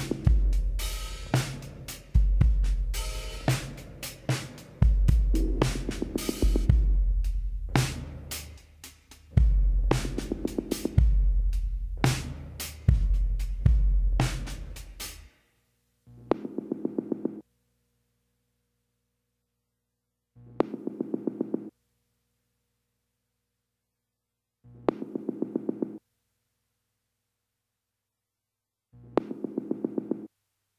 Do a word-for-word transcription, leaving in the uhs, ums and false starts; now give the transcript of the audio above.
(no speech)